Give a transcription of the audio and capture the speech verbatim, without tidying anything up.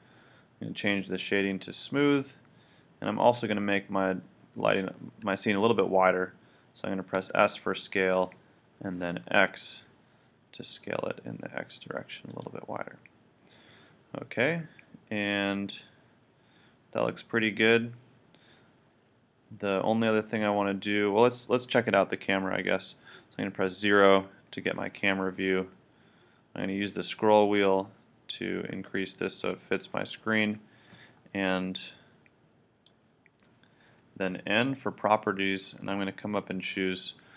I'm going to change the shading to smooth, and I'm also going to make my lighting, my scene a little bit wider. So I'm going to press S for scale and then X to scale it in the X direction a little bit wider. Okay, and that looks pretty good. The only other thing I want to do, well, let's let's check it out the camera, I guess. So I'm going to press zero to get my camera view. I'm going to use the scroll wheel to increase this so it fits my screen, and then N for properties, and I'm going to come up and choose